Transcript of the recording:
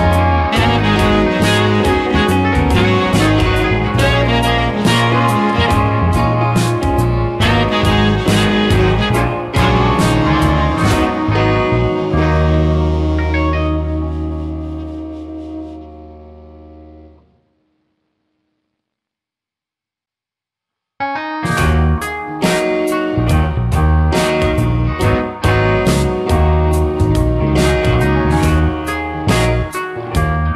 (no speech)